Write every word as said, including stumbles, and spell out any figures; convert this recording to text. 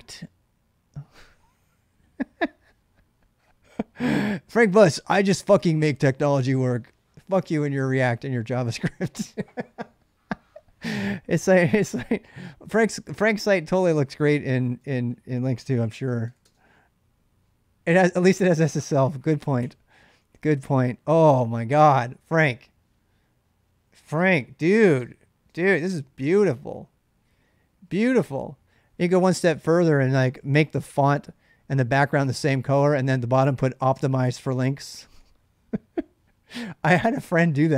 Frank Buss, I just fucking make technology work. Fuck you and your React and your JavaScript. It's like, it's like Frank's Frank's site totally looks great in in in links too, I'm sure. It has, at least it has S S L. Good point. Good point. Oh my God, Frank. Frank, dude, dude, this is beautiful. Beautiful. You go one step further and like make the font and the background the same color, and then at the bottom put optimized for links. I had a friend do that.